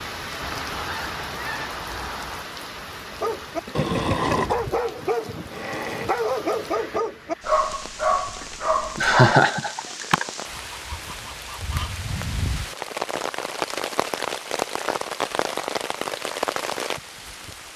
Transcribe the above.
(no speech)